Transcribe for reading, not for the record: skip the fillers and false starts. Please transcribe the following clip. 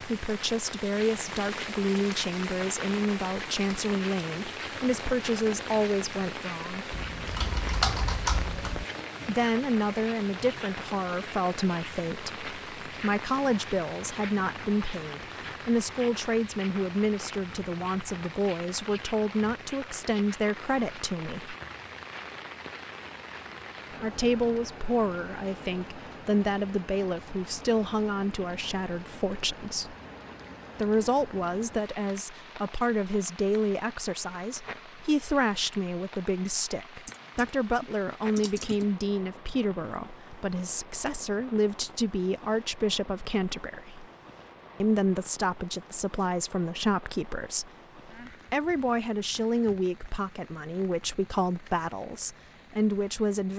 He purchased various dark, gloomy chambers in and about Chancery Lane, and his purchases always went wrong. Then another and a different horror fell to my fate. My college bills had not been paid, and the school tradesmen who administered to the wants of the boys were told not to extend their credit to me. Our table was poorer, I think, than that of the bailiff who still hung on to our shattered fortunes. The result was that as a part of his daily exercise he thrashed me with a big stick. Dr. Butler only became Dean of Peterborough, but his successor lived to be Archbishop of Canterbury. And then the stoppage of the supplies from the shopkeepers. Every boy had a shilling a week pocket money, which we called battels, and which was